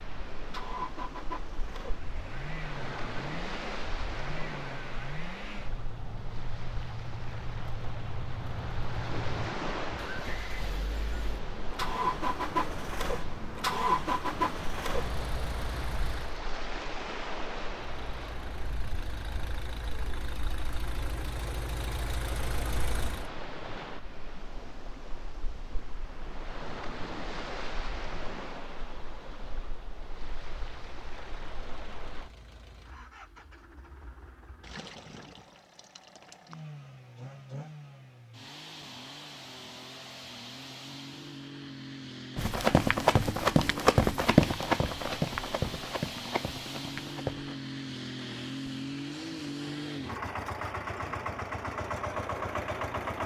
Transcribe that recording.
(no speech)